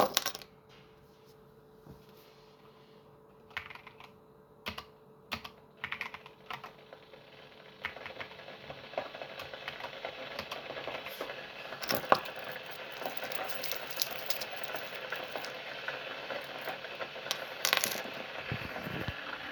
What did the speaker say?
(no speech)